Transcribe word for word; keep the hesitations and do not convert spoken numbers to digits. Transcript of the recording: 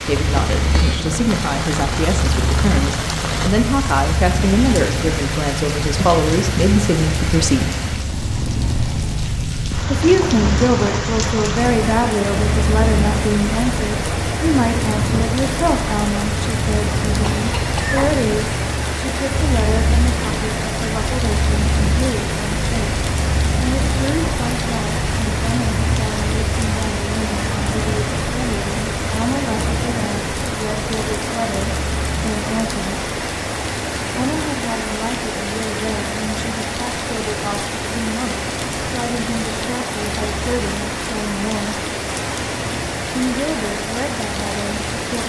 David nodded, to signify his acquiescence with the terms, and then Hawkeye, casting another observant glance over his followers, made the signal to proceed. If you think Gilbert will feel very badly over his letter not being answered, you might answer it yourself, Alma, she said easily. There it is. She took the letter from the pocket of her revelation and drew it from the face. And it turned quite black, and Emma had fallen lifting down the window on the way to her meeting. Alma lighted the lamp, read Gilbert's letter, and answered it. Emma had had a like it a year ago when she had catched Gilbert off for three months, driving him distracted by flirting with someone more. When Gilbert read that letter,